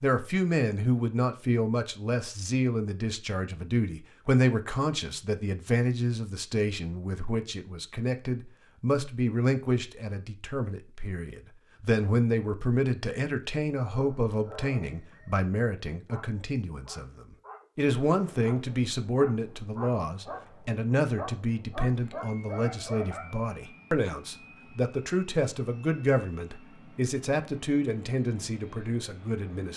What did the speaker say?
There are few men who would not feel much less zeal in the discharge of a duty when they were conscious that the advantages of the station with which it was connected must be relinquished at a determinate period, than when they were permitted to entertain a hope of obtaining, by meriting, a continuance of them. It is one thing to be subordinate to the laws, and another to be dependent on the legislative body. Pronounce that the true test of a good government is its aptitude and tendency to produce a good administration.